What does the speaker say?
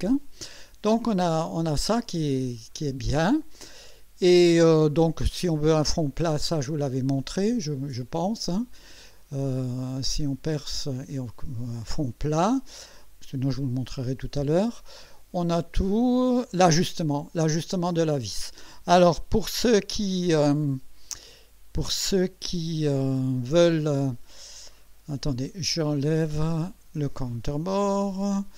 graphique, hein. Donc on a ça qui est bien. Et donc si on veut un fond plat, ça je vous l'avais montré, je pense, hein. Si on perce et un fond plat, sinon je vous le montrerai tout à l'heure. On a tout l'ajustement de la vis. Alors pour ceux qui veulent, attendez, j'enlève le counterbore.